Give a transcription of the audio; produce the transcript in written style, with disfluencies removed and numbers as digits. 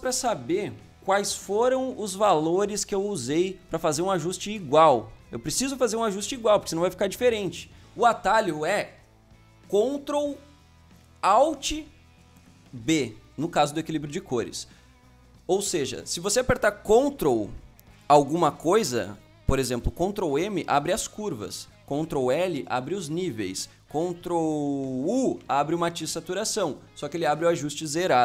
para saber quais foram os valores que eu usei para fazer um ajuste igual. Eu preciso fazer um ajuste igual, porque senão vai ficar diferente. O atalho é Ctrl Alt B, no caso do equilíbrio de cores. Ou seja, se você apertar Ctrl alguma coisa, por exemplo, Ctrl M abre as curvas, Ctrl L abre os níveis, Ctrl U abre o matiz saturação, só que ele abre o ajuste zerado.